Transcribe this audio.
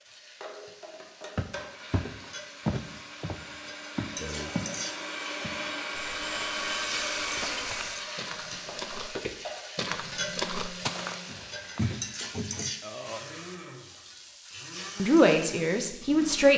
Drew A's ears, he would straighten